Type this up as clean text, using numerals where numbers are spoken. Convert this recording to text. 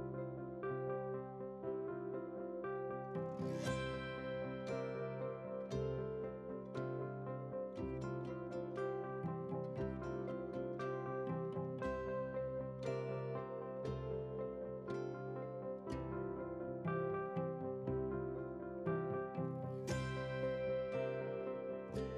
(no speech)